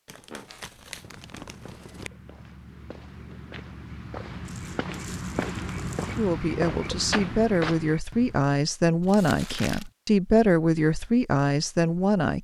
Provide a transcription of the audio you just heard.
You will be able to see better with your 3 eyes than 1 eye can. See better with your 3 eyes than 1 eye